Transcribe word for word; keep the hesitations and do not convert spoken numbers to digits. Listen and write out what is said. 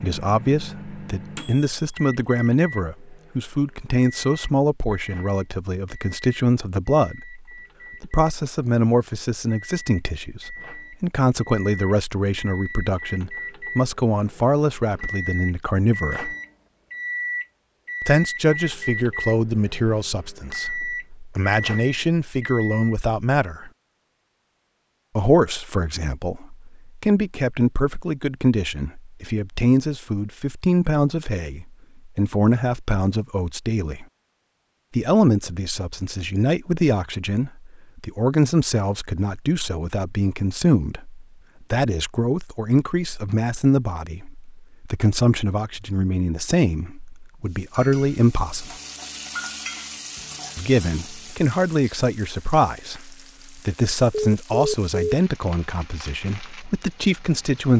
It is obvious that in the system of the graminivora, whose food contains so small a portion relatively of the constituents of the blood, the process of metamorphosis in existing tissues, and consequently the restoration or reproduction, must go on far less rapidly than in the carnivora. Thence Judge's figure clothed the material substance. Imagination, figure alone without matter. A horse, for example, can be kept in perfectly good condition if he obtains as food fifteen pounds of hay and four and a half pounds of oats daily. The elements of these substances unite with the oxygen. The organs themselves could not do so without being consumed. That is, growth or increase of mass in the body, the consumption of oxygen remaining the same, would be utterly impossible. Given, it can hardly excite your surprise that this substance also is identical in composition with the chief constituents